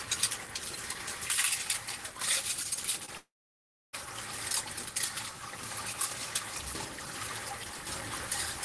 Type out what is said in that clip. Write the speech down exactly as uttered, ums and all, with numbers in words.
(no speech)